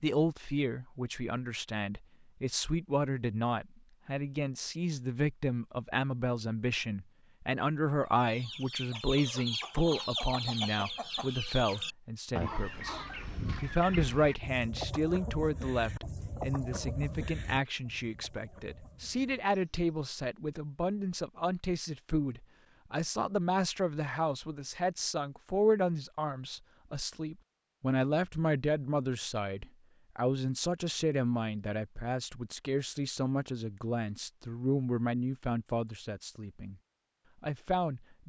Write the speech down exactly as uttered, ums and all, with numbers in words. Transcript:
The old fear, which we understand, yet Sweetwater did not, had again seized the victim of Amabel's ambition, and under her eye, which was blazing full upon him now with a fell and steady purpose, he found his right hand stealing toward the left in the significant action she expected. Seated at a table set with abundance of untasted food, I saw the master of the house with his head sunk forward on his arms, asleep. When I left my dead mother's side, I was in such a state of mind that I passed with scarcely so much as a glance the room where my new-found father sat sleeping. I found